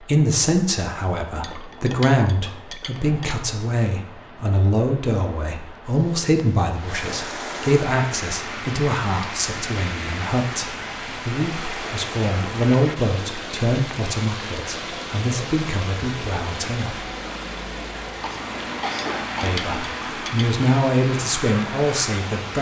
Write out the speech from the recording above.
In the centre, however, the ground had been cut away, and a low doorway, almost hidden by the bushes, gave access into a half-subterranean hut. The roof was formed of an old boat turned bottom upwards, and this had been covered with brown turf. Ava, and he was now able to swim all save the